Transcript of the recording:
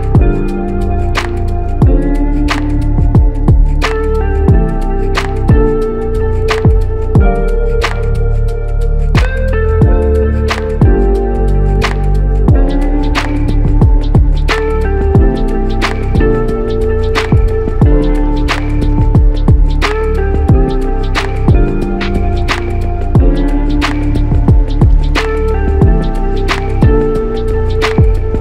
(no speech)